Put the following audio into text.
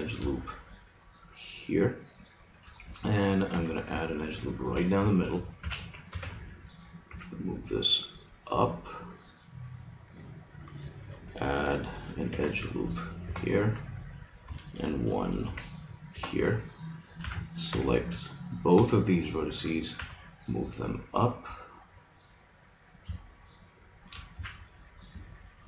edge loop here, and I'm going to add an edge loop right down the middle. Move this up, add an edge loop here and one here. Select both of these vertices, move them up,